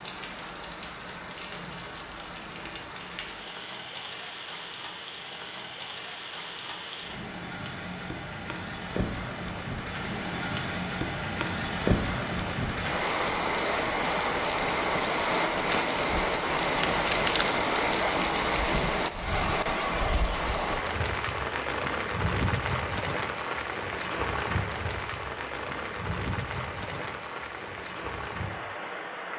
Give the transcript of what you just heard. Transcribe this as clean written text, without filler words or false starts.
(no speech)